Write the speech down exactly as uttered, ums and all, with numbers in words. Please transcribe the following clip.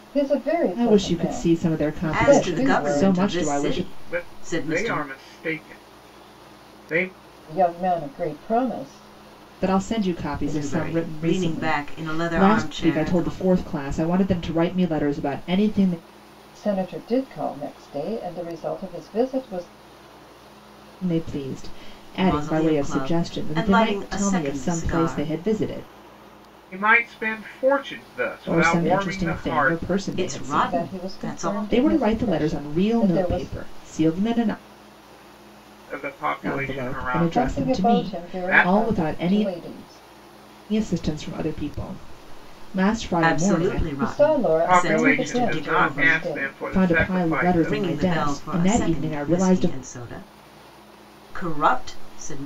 There's a very I wish you could see some of their composition. As to the government so much do I wish it... But said they Mister are mistaken. They... A young man of great promise. But I'll send you copies of some written recently. Leaning back in a leather Last armchair. week I told the fourth class I wanted them to write me letters about anything that... Senator did call next day, and the result of his visit was... They pleased, adding by way of club, suggestion that they might tell me of some cigar. place they had visited. You might spend fortunes thus or without some interesting thing or person they it's had rotten. seen. That That's all. They were to write the letters on real notepaper, seal them in an of the population envelope, around and address them to me, all without any, any assistance from other people. Last Friday Absolutely morning, I saw Laura population does not ask them for found the a pile of letters on my desk, and that evening I realized a... Corrupt